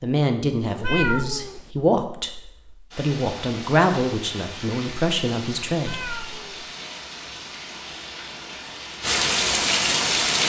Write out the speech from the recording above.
The man didn't have wings, he walked, but he walked on gravel which left no impression of his tread.